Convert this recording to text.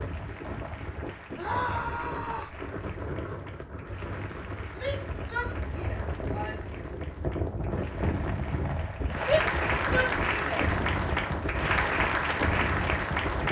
Mr. Penis, what? Mr. Penis.